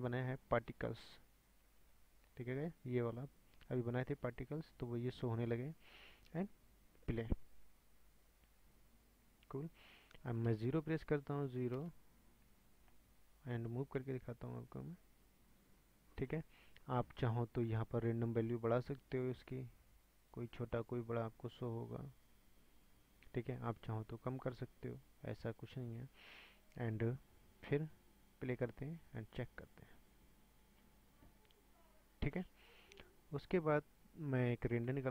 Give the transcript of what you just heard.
बनाया है पार्टिकल्स, ठीक है, ये वाला अभी बनाए थे पार्टिकल्स, तो वो ये शो होने लगे। And play, cool. अब मैं 0 प्रेस करता हूँ, 0 एंड मूव करके दिखाता हूँ आपको मैं, ठीक है। आप चाहो तो यहाँ पर रेंडम वैल्यू बढ़ा सकते हो इसकी, कोई छोटा कोई बड़ा आपको शो होगा, ठीक है। आप चाहो तो कम कर सकते हो, ऐसा कुछ नहीं है। एंड फिर प्ले करते हैं एंड चेक करते हैं, ठीक है। उसके बाद मैं एक रेंडर निकाल